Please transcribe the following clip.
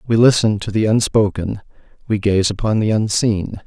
We listen to the unspoken. We gaze upon the unseen.